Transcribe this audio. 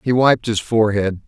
He wiped his forehead.